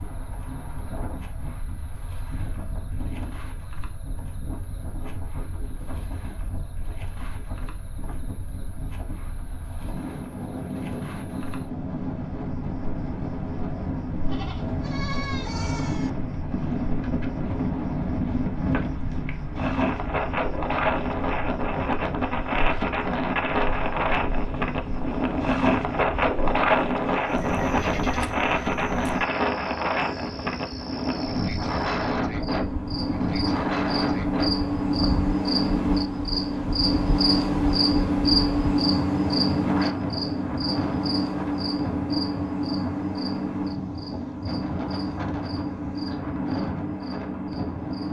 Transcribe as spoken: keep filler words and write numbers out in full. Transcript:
(no speech)